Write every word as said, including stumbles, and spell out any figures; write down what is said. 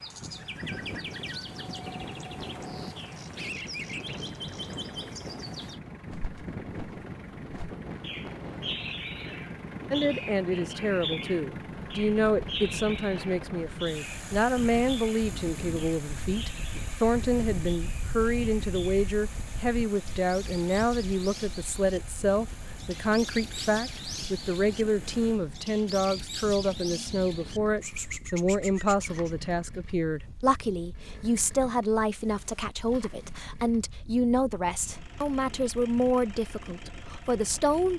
And it is terrible too. Do you know, it, it sometimes makes me afraid. Not a man believed him capable of defeat. Thornton had been hurried into the wager, heavy with doubt, and now that he looked at the sled itself, the concrete fact, with the regular team of ten dogs curled up in the snow before it, the more impossible the task appeared. Luckily, you still had life enough to catch hold of it, and you know the rest. No matters were more difficult, for the stone